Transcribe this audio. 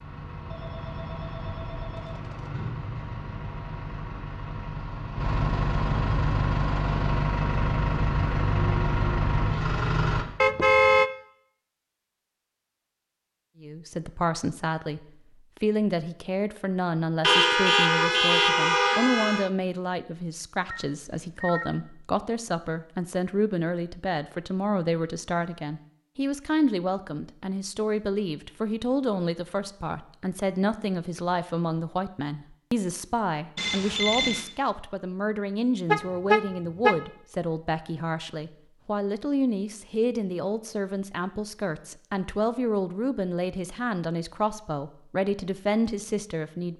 "You," said the parson sadly, feeling that he cared for none unless his children were restored to him. Onuwanda made light of his scratches, as he called them, got their supper, and sent Reuben early to bed, for tomorrow they were to start again. He was kindly welcomed, and his story believed, for he told only the first part, and said nothing of his life among the white men. "He's a spy, and we shall all be scalped by the murdering Injuns who are waiting in the wood," said old Becky harshly, while little Eunice hid in the old servant's ample skirts, and 12-year-old Reuben laid his hand on his crossbow, ready to defend his sister if need be.